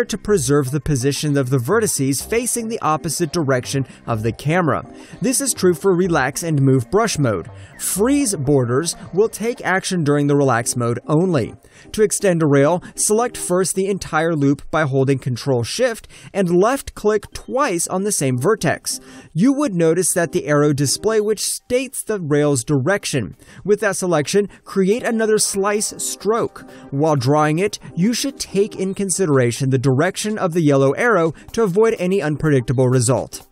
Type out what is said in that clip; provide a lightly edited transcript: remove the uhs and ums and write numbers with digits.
to preserve the position of the vertices facing the opposite direction of the camera. This is true for relax and move brush mode. Freeze borders will take action during the relax mode only. To extend a rail, select first the entire loop by holding Ctrl-Shift and left-click twice on the same vertex. You would notice that the arrow display which states the rail's direction. With that selection, create another slice stroke. While drawing it, you should take in consideration the direction of the yellow arrow to avoid any unpredictable result.